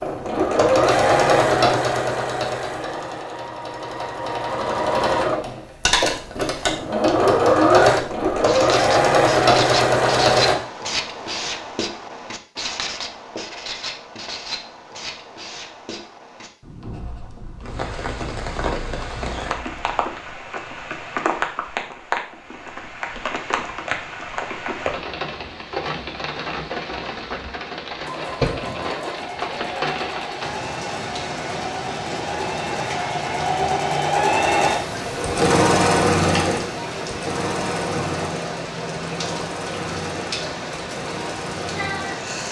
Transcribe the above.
(no speech)